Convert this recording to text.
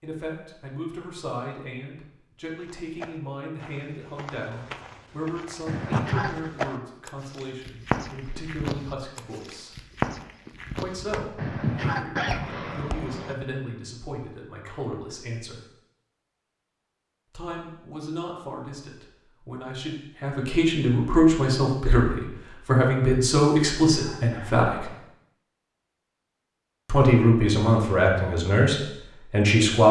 In effect, I moved to her side and, gently taking in mind the hand that hung down, murmured some incoherent words of consolation in a particularly husky voice. Quite so, though he was evidently disappointed at my colorless answer. Time was not far distant when I should have occasion to reproach myself bitterly for having been so explicit and emphatic. 20 rupees a month for acting as nurse, and she squawked